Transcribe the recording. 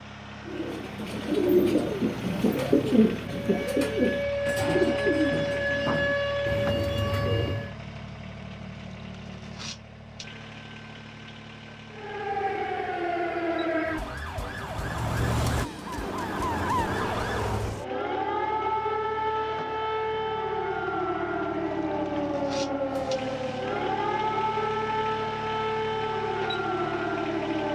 (no speech)